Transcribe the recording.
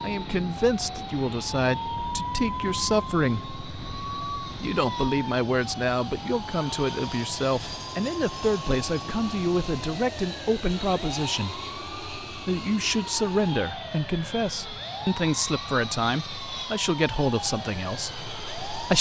I am convinced that you will decide to take your suffering. You don't believe my words now, but you'll come to it of yourself. And in the third place, I've come to you with a direct and open proposition. That you should surrender and confess. When things slip for a time, I shall get hold of something else.